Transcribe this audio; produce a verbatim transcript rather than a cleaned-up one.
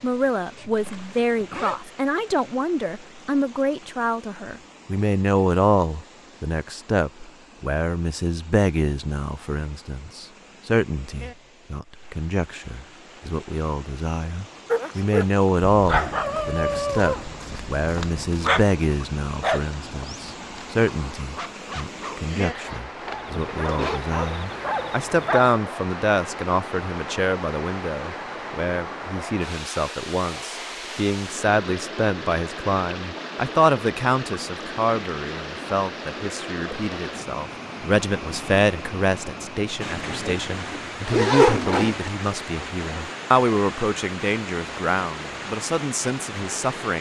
Marilla was very cross, and I don't wonder. I'm a great trial to her. We may know it all. The next step, where Missus Begg is now, for instance. Certainty, not conjecture, is what we all desire. We may know it all. The next step, where Missus Begg is now, for instance. Certainty, not conjecture, is what we all desire. I stepped down from the desk and offered him a chair by the window, where he seated himself at once, being sadly spent by his climb. I thought of the Countess of Carbury and felt that history repeated itself. The regiment was fed and caressed at station after station, until the youth had believed that he must be a hero. Now we were approaching dangerous ground, but a sudden sense of his suffering